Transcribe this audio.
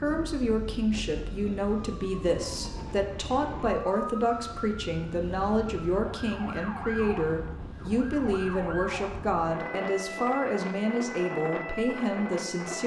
terms of your kingship you know to be this, that taught by orthodox preaching the knowledge of your King and Creator, you believe and worship God, and as far as man is able, pay him the sincere